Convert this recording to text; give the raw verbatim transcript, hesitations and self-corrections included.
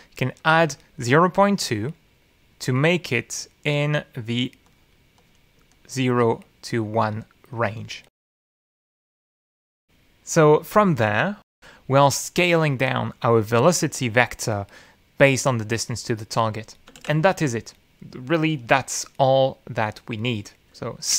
you can add zero point two to make it in the zero to one range. So from there, we are scaling down our velocity vector based on the distance to the target. And that is it. Really, that's all that we need. So